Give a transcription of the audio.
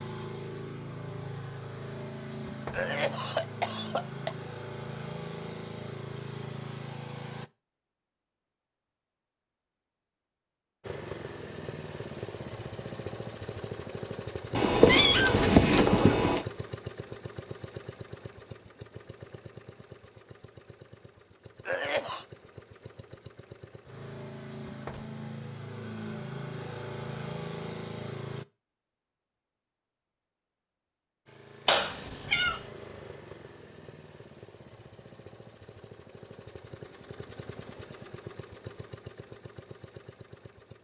(no speech)